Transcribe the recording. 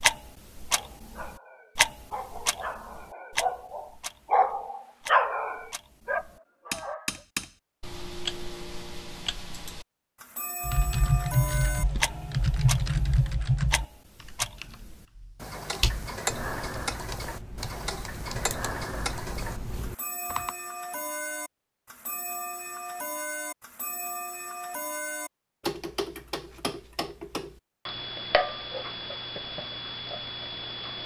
(no speech)